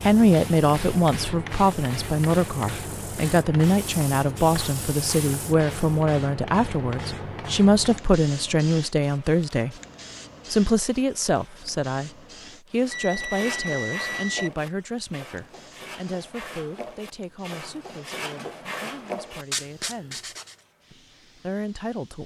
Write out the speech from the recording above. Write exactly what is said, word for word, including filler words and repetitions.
Henriette made off at once for Providence by motor car, and got the midnight train out of Boston for the city where, from what I learned afterwards, she must have put in a strenuous day on Thursday. Simplicity itself, said I. He is dressed by his tailors, and she by her dressmaker. And as for food, they take home a suitcase full of every house party they attend. They're entitled to